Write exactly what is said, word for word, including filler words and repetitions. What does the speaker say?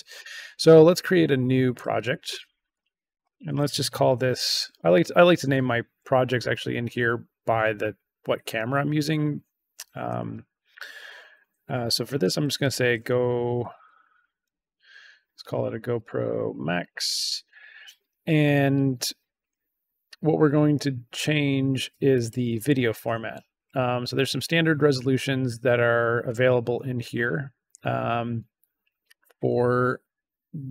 So let's create a new project. And let's just call this, I like to, I like to name my projects actually in here by the what camera I'm using. Um, uh, so for this, I'm just going to say Go, let's call it a GoPro Max. And what we're going to change is the video format. Um, so there's some standard resolutions that are available in here um, for